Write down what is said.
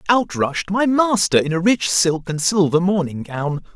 outrushed my master in a rich silk and silver morning gown,